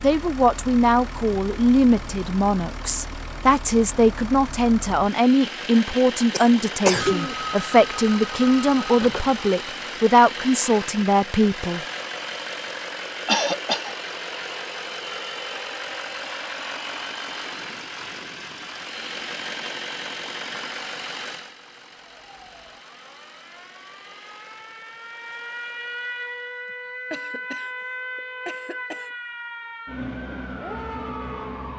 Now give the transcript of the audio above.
They were what we now call limited monarchs. That is, they could not enter on any important undertaking affecting the kingdom or the public without consulting their people.